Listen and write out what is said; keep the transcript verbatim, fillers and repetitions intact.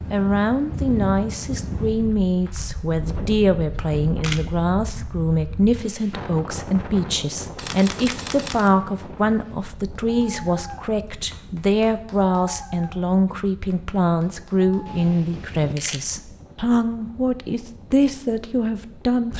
Around the nicest green meads, where the deer were playing in the grass, grew magnificent oaks and beeches, and if the bark of one of the trees was cracked, there grass and long creeping plants grew in the crevices. "Tongue, what is this that you have done